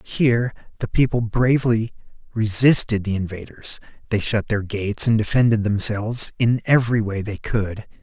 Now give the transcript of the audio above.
Here, the people bravely resisted the invaders. They shut their gates and defended themselves in every way they could.